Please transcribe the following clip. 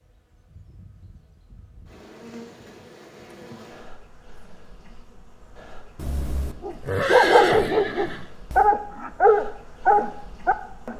(no speech)